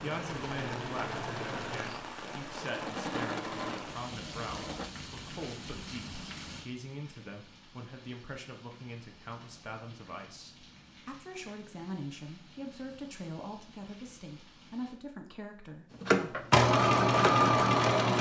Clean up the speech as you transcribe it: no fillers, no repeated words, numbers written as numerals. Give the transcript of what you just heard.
Beyonce's demanded black to their again, deep set and staring with prominent brows, were cold but deep. Gazing into them, one had the impression of looking into countless fathoms of ice. After a short examination, he observed a trail altogether distinct and of a different character.